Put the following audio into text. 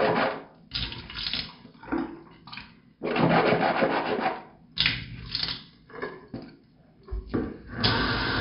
(no speech)